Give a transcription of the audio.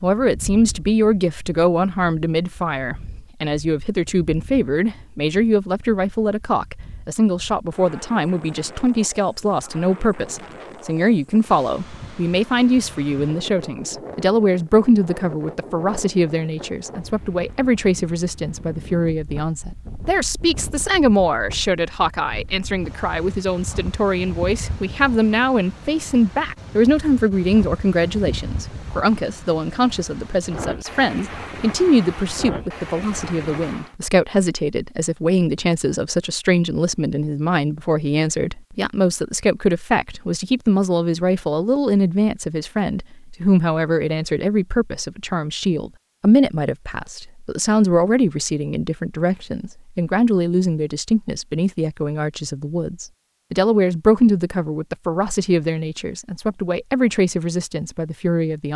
However, it seems to be your gift to go unharmed amid fire, and as you have hitherto been favored, Major, you have left your rifle at a cock. A single shot before the time would be just 20 scalps lost to no purpose. Singer, you can follow. We may find use for you in the shoutings. The Delawares broke into the cover with the ferocity of their natures and swept away every trace of resistance by the fury of the onset. There speaks the Sangamore, shouted Hawkeye, answering the cry with his own stentorian voice. We have them now in face and back. There was no time for greetings or congratulations, for Uncas, though unconscious of the presence of his friends, continued the pursuit with the velocity of the wind. The scout hesitated, as if weighing the chances of such a strange enlistment in his mind before he answered. The utmost that the scout could effect was to keep the muzzle of his rifle a little in advance of his friend, to whom, however, it answered every purpose of a charmed shield. A minute might have passed, but the sounds were already receding in different directions, and gradually losing their distinctness beneath the echoing arches of the woods. The Delawares broke into the cover with the ferocity of their natures, and swept away every trace of resistance by the fury of the